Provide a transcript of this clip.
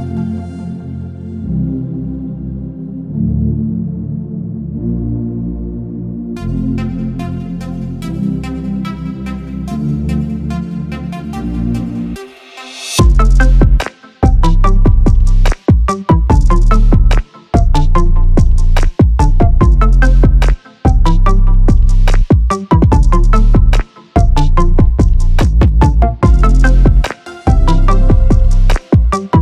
(no speech)